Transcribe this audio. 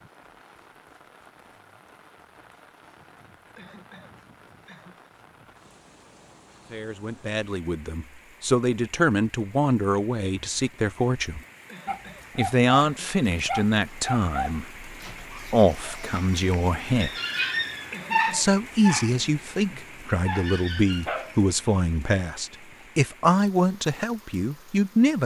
Affairs went badly with them, so they determined to wander away to seek their fortune. If they aren't finished in that time, off comes your head. So easy as you think, cried the little bee who was flying past. If I weren't to help you, you'd never